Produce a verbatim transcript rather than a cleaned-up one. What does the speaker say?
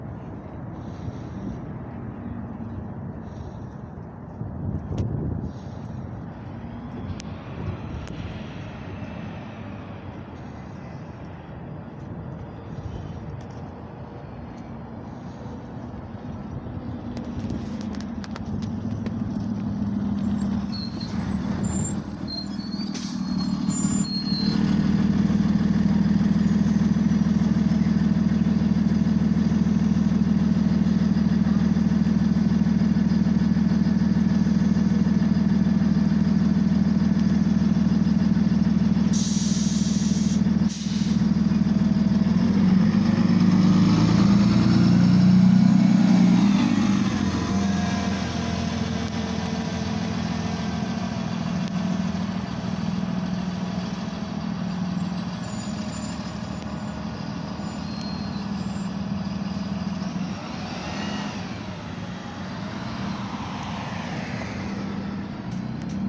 (no speech)